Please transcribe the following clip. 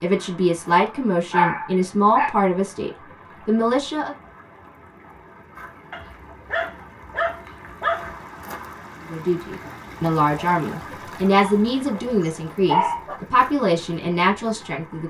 if it should be a slight commotion in a small part of a state. The militia their duty in a large army, and as the means of doing this increase, the population and natural strength of the